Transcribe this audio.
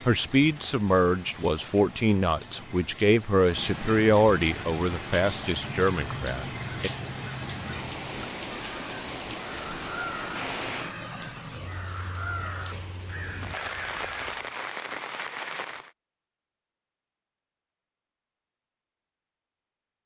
Her speed submerged was 14 knots, which gave her a superiority over the fastest German craft.